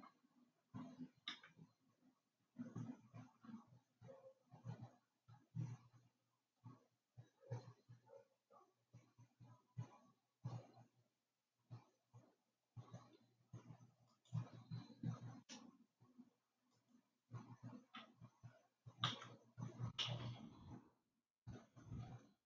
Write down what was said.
(no speech)